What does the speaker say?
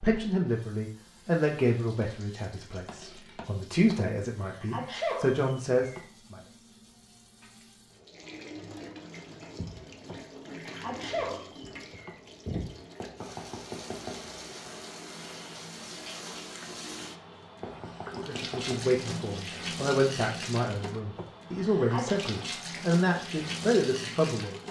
pensioned him liberally, and let Gabriel Betteridge have his place. On the Tuesday, as it might be, so John says, was waiting for me when I went back to my own room. He is already settled, and that is very little trouble with.